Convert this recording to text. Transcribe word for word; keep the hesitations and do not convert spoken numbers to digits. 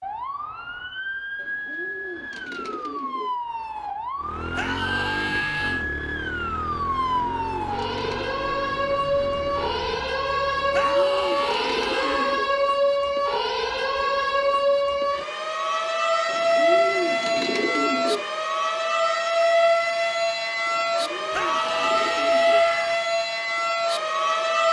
(no speech)